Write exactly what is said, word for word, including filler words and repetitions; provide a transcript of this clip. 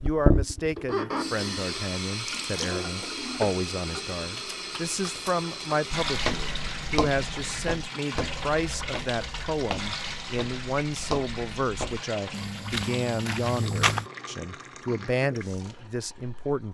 You are mistaken, friend D'Artagnan, said Aramis, always on his guard. This is from my publisher, who has just sent me the price of that poem in one-syllable verse, which I began yonder, to abandoning this important